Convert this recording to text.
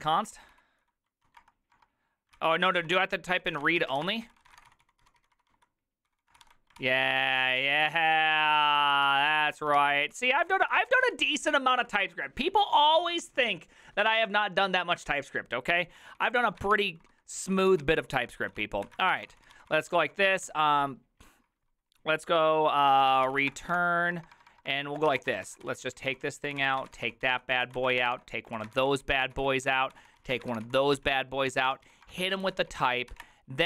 const. Oh, no, do I have to type in read only? Yeah, that's right. See, I've done a decent amount of TypeScript. People always think that I have not done that much TypeScript, okay? I've done a pretty smooth bit of TypeScript, people. All right, let's go like this. Let's go return, and we'll go like this. Let's just take this thing out, take that bad boy out, take one of those bad boys out, take one of those bad boys out, hit them with the type.